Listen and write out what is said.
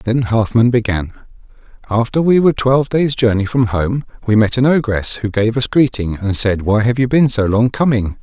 Then Halfman began. After we were 12 days' journey from home, we met an ogress who gave us greeting and said, "Why have you been so long coming?